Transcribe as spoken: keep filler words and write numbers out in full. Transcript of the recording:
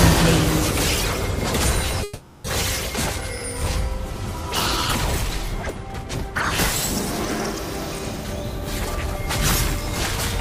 (no speech)